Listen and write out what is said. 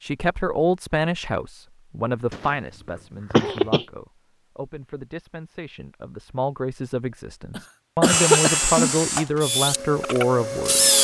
She kept her old Spanish house, one of the finest specimens in Sulaco, open for the dispensation of the small graces of existence. One of them was a prodigal either of laughter or of words.